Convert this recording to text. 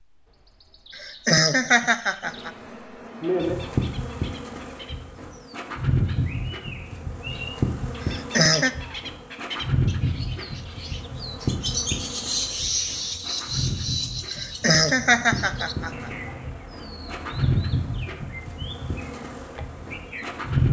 (no speech)